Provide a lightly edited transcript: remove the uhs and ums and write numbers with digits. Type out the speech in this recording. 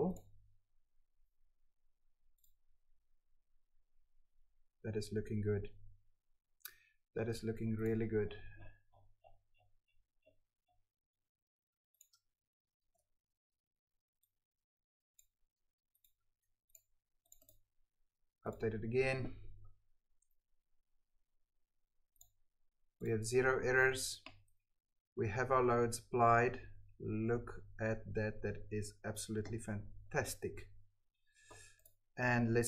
That is looking good. That is looking really good. Update it again. We have 0 errors. We have our loads applied. Look at that. That is absolutely fantastic. And let's